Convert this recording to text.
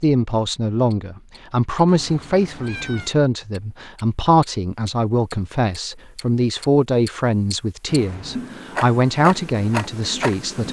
the impulse no longer, and promising faithfully to return to them, and parting, as I will confess, from these 4-day friends with tears, I went out again into the streets that